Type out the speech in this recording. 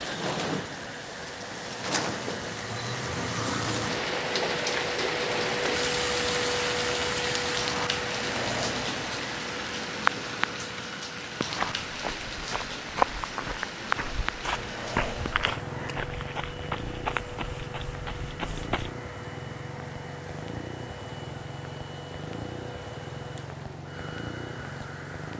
(no speech)